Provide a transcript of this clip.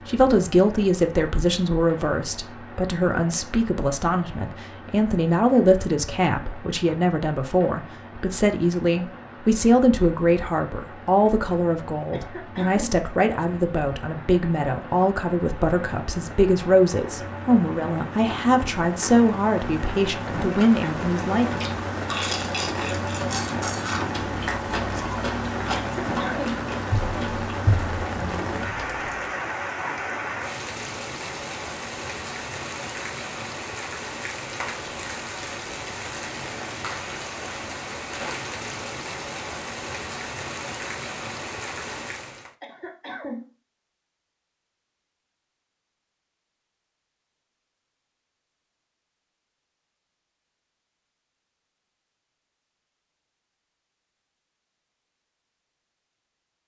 She felt as guilty as if their positions were reversed, but to her unspeakable astonishment, Anthony not only lifted his cap, which he had never done before, but said easily, "We sailed into a great harbor, all the color of gold, and I stepped right out of the boat on a big meadow, all covered with buttercups as big as roses. Oh, Marilla, I have tried so hard to be patient and to win Anthony's liking."